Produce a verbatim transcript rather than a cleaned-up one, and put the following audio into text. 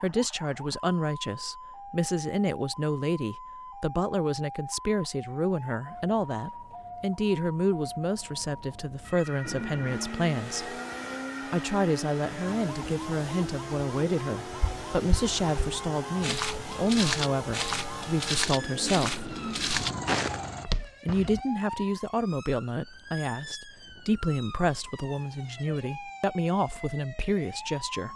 Her discharge was unrighteous. Missus Innitt was no lady. The butler was in a conspiracy to ruin her, and all that. Indeed, her mood was most receptive to the furtherance of Henriette's plans. I tried as I let her in to give her a hint of what awaited her, but Missus Shadd forestalled me, only, however, to be forestalled herself. "And you didn't have to use the automobile nut?" I asked, deeply impressed with the woman's ingenuity. Cut me off with an imperious gesture.